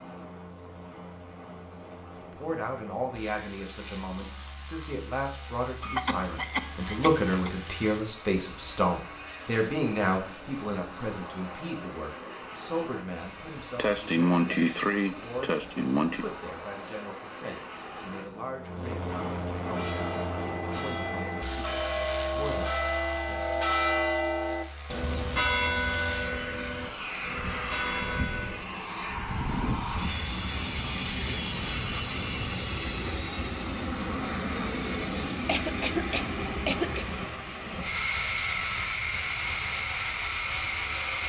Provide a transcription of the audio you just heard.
Poured out in all the agony of such a moment, Sissy at last brought her to be silent, and to look at her with her tearless face of stone. There being now people enough present to impede the work, the sobered man put himself... Testing 1 2 3. Testing 1 2. Put there by the general consent, and made a large grave mountain of stone before them.